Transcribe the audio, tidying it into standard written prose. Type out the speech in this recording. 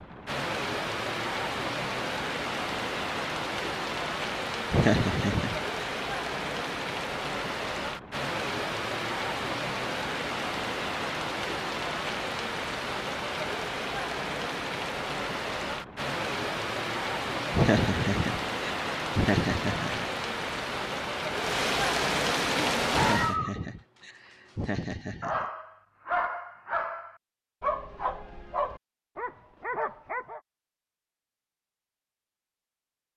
(no speech)